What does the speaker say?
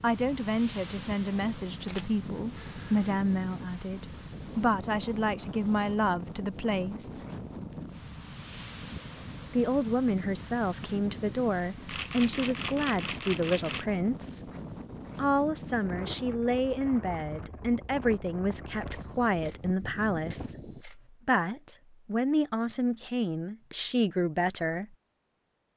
I don't venture to send a message to the people, Madame Mel added, but I should like to give my love to the place. The old woman herself came to the door, and she was glad to see the little prince. All summer she lay in bed, and everything was kept quiet in the palace. But when the autumn came, she grew better.